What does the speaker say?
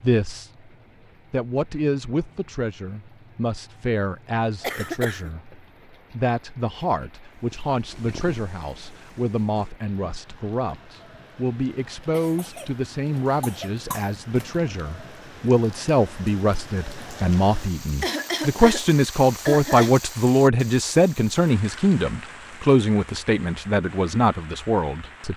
this, that what is with the treasure must fare as the treasure, that the heart which haunts the treasure house where the moth and rust corrupt will be exposed to the same ravages as the treasure, will itself be rusted and moth-eaten. The question is called forth by what the Lord had just said concerning his kingdom, closing with the statement that it was not of this world.